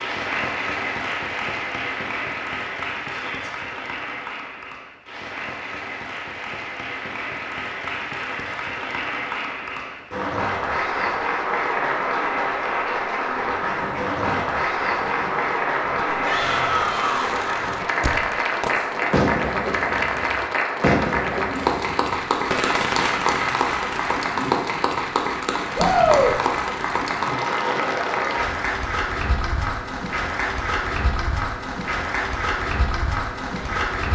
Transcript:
(no speech)